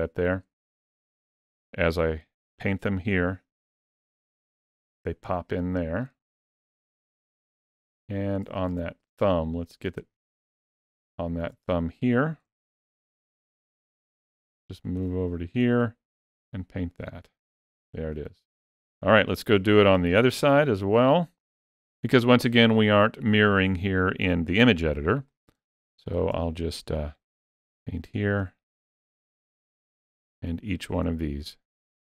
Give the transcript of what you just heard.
that there. As I paint them here, they pop in there. And on that thumb, let's get it on that thumb here. Just move over to here and paint that. There it is. All right, let's go do it on the other side as well, because once again, we aren't mirroring here in the image editor. So I'll just paint here and each one of these.